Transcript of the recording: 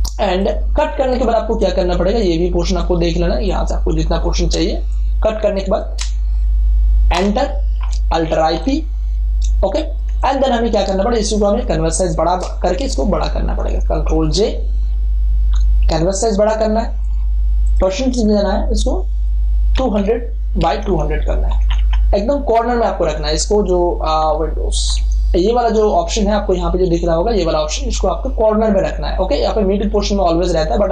And cut करने के बाद आपको क्या करना पड़ेगा, ये भी पोर्शन आपको देख लेना, यहाँ से आपको जितना पोर्शन चाहिए कट करने के बाद enter Alt+IP, okay. And then हमें क्या करना पड़ेगा, इसको हमें कैनवस साइज बड़ा करके इसको बड़ा करना पड़ेगा, Ctrl+J, कैनवस साइज बड़ा करना है, परसेंटेज देना है, इसको 200/200 करना है, एकदम कॉर्नर में आपको रखना है इसको। जो विंडोज ये वाला जो ऑप्शन है आपको यहाँ पे जो दिख रहा होगा, ये वाला ऑप्शन, इसको आपको कॉर्नर में रखना है, ओके। यहाँ पे मिडिल पोर्शन में ऑलवेज रहता है, बट